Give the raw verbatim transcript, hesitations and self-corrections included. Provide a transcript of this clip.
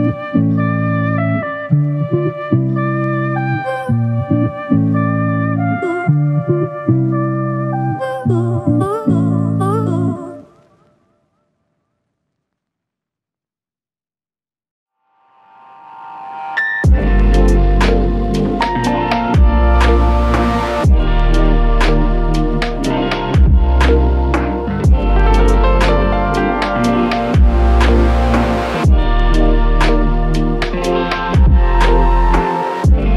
(no speech)